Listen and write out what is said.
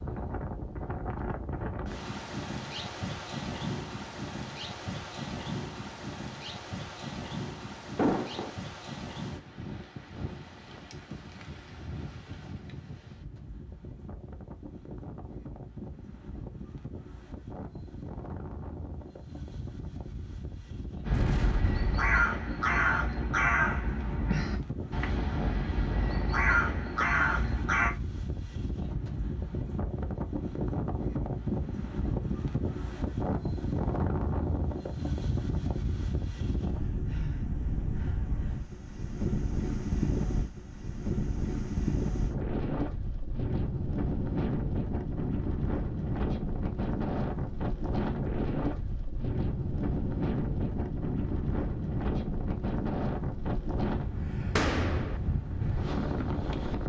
(no speech)